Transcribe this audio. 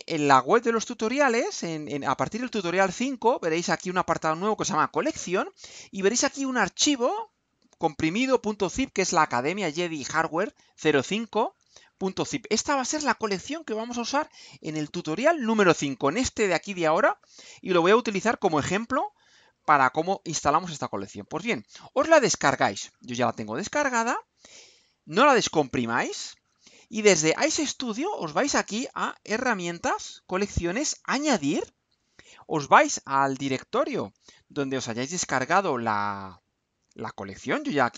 en la web de los tutoriales, a partir del tutorial 5, veréis aquí un apartado nuevo que se llama colección y veréis aquí un archivo comprimido .zip que es la Academia Jedi Hardware 05.zip. Esta va a ser la colección que vamos a usar en el tutorial número 5, en este de aquí de ahora, y lo voy a utilizar como ejemplo para cómo instalamos esta colección. Pues bien, os la descargáis. Yo ya la tengo descargada. No la descomprimáis. Y desde Ice Studio os vais aquí a Herramientas, Colecciones, Añadir. Os vais al directorio donde os hayáis descargado la colección. Yo ya